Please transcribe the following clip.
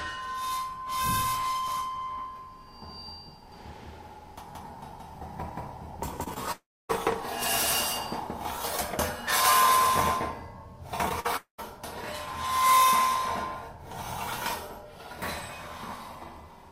(no speech)